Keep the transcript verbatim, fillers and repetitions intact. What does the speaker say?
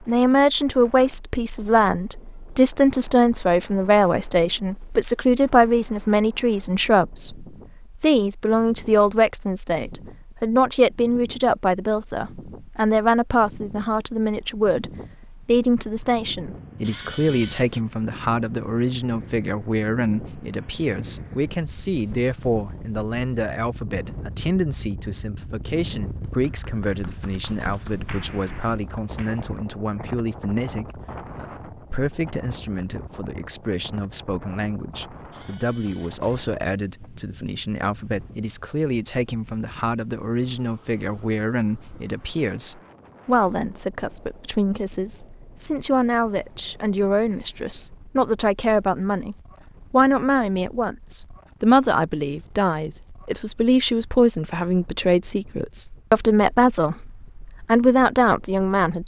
They emerged into a waste piece of land, distant a stone's throw from the railway station, but secluded by reason of many trees and shrubs. These, belonging to the old Rexton estate, had not yet been rooted up by the builder, and there ran a path through the heart of the miniature wood, leading to the station. It is clearly taken from the heart of the original figure wherein it appears. We can see, therefore, in the Lander alphabet a tendency to simplification. Greeks converted the Phoenician alphabet, which was partly consonantal, into one purely phonetic, a perfect instrument for the expression of spoken language. The W was also added to the Phoenician alphabet. It is clearly taken from the heart of the original figure wherein it appears. Well then, said Cuthbert between kisses, since you are now rich, and your own mistress, not that I care about the money, why not marry me at once? The mother, I believe, died. It was believed she was poisoned for having betrayed secrets. I often met Basil, and without doubt the young man had